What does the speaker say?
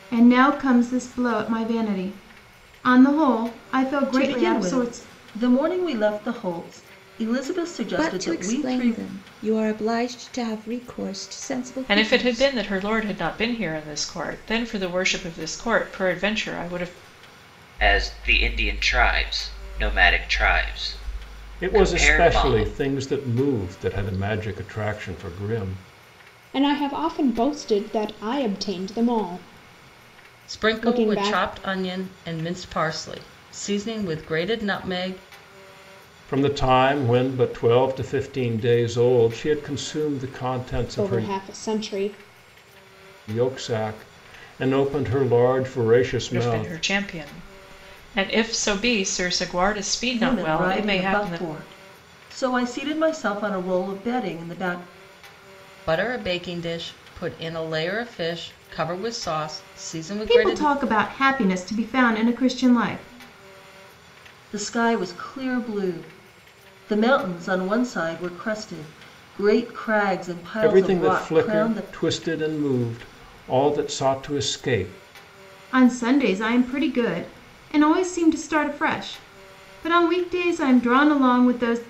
And now comes this blow at my vanity. On the whole, I feel greatly out of sorts. The morning we left the Holts, Elizabeth suggested that we explain them, you are obliged to have recourse to sensible people. And if it had been that her lord had not been here in this court, then for the worship of this court, peradventure, I would have... As the Indian tribes, nomadic tribes. It was especially things that moved that had a magic attraction for Grimm. And I have often boasted that I obtained them all. Sprinkle with chopped onion and minced parsley, seasoning with grated nutmeg. From the time when, but 12 to 15 days old, she had consumed the contents of her half a century yolk sack and opened her large, voracious mouth. Been her champion. And if so be Sir Segwarides speed not well, it may happen that... So I seated myself on a roll of bedding in the back. Butter a baking dish, put in a layer of fish, cover with sauce, season with grated... People talk about happiness to be found in a Christian life. The sky was clear blue. The mountains on one side were crested. Great crags and piles of rock crowned the... twisted and moved, all that sought to escape. On Sundays I am pretty good, and always seem to start afresh. But on weekdays I am drawn along with those